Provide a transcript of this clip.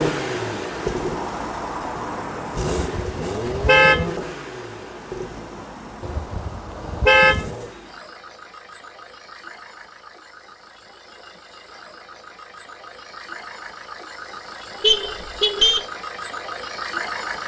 (no speech)